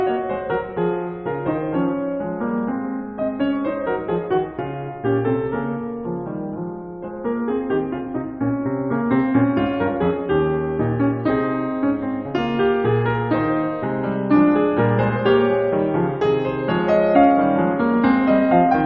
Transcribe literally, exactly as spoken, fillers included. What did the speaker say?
(no speech)